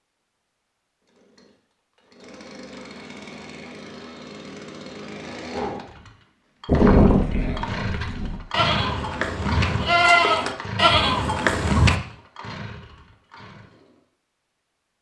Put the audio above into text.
(no speech)